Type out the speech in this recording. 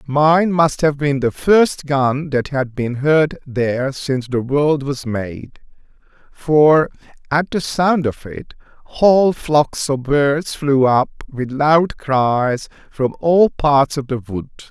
Mine must have been the first gun that had been heard there since the world was made. For, at the sound of it, whole flocks of birds flew up with loud cries from all parts of the wood.